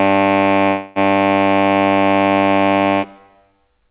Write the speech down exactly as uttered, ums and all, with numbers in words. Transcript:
(no speech)